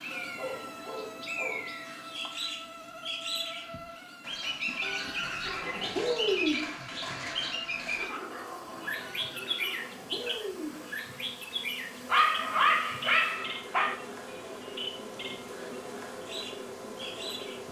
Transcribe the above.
(no speech)